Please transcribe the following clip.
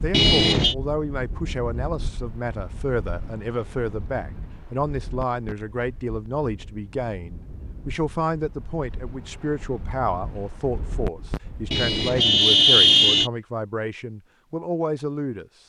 Therefore, although we may push our analysis of matter further and ever further back, and on this line there is a great deal of knowledge to be gained, we shall find that the point at which spiritual power or thought force is translated into etheric or atomic vibration will always elude us.